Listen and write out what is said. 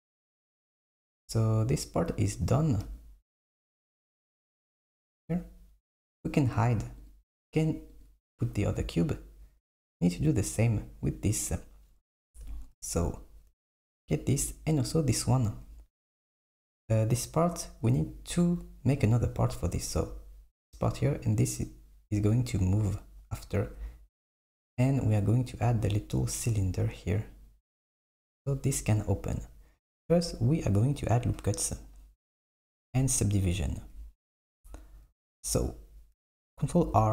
So this part is done. Here we can hide. Can put the other cube. Need to do the same with this. So get this and also this one. This part we need to make another part for this. So this part here, and this is going to move after, and we are going to add the little cylinder here so this can open. First we are going to add loop cuts and subdivision. So Ctrl R